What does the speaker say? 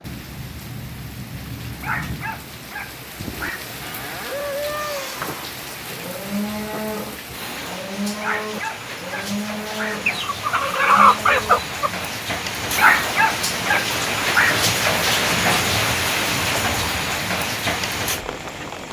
(no speech)